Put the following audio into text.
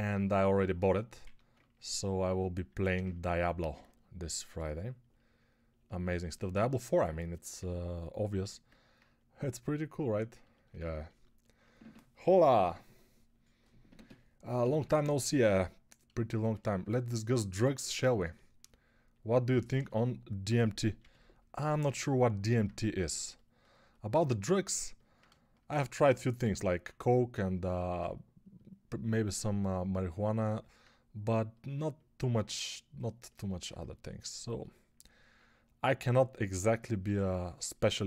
and I already bought it, so I will be playing Diablo this Friday. Amazing stuff. Diablo 4, I mean, it's obvious. It's pretty cool, right? Yeah. Hola! Long time no see, pretty long time. Let's discuss drugs, shall we? What do you think on DMT? I'm not sure what DMT is. About the drugs, I have tried few things like coke and maybe some marijuana, but not too much other things. So I cannot exactly be a specialist